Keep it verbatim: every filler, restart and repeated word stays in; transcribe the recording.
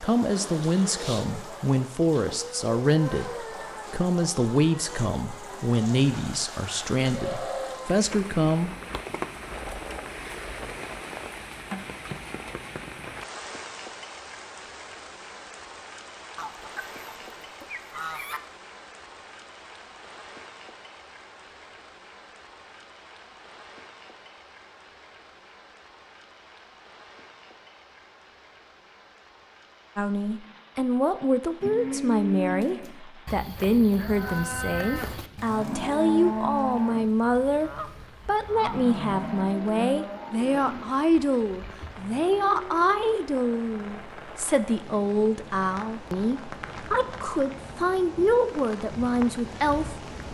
Come as the winds come when forests are rended. Come as the waves come when navies are stranded. Faster come. Brownie, and what were the words, my Mary, that then you heard them say? I'll tell you all, my mother, but let me have my way. They are idle, they are idle, said the old owl. I could find no word that rhymes with elf